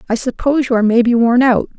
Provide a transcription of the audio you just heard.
I suppose you are maybe worn out,